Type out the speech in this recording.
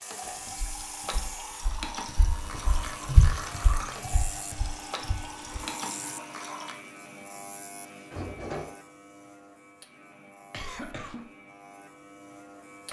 (no speech)